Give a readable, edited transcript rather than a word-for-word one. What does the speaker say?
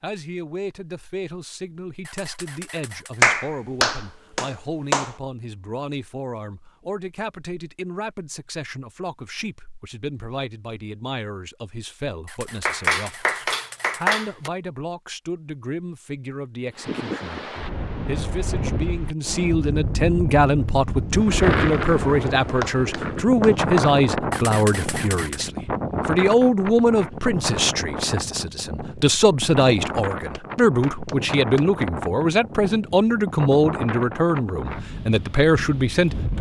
As he awaited the fatal signal, he tested the edge of his horrible weapon by honing it upon his brawny forearm, or decapitated in rapid succession a flock of sheep which had been provided by the admirers of his fell but necessary office. And by the block stood the grim figure of the executioner, his visage being concealed in a 10-gallon pot with 2 circular perforated apertures through which his eyes glowered furiously. For the old woman of Princess Street, says the citizen, the subsidized organ. Their boot, which he had been looking for, was at present under the commode in the return room, and that the pair should be sent